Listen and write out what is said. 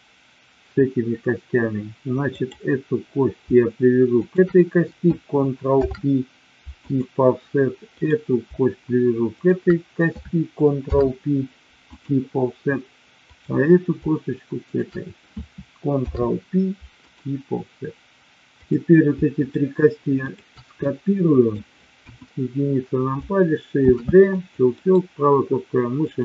с этими костями. Значит, эту кость я привяжу к этой кости, Ctrl-P, Keep Offset. Эту кость привяжу к этой кости, Ctrl-P, Keep Offset. А эту косточку к этой, Ctrl-P, Keep Offset. Теперь вот эти три кости я скопирую. Единица нампаде, Shift-D, щелк-щелк, правой кнопкой мыши.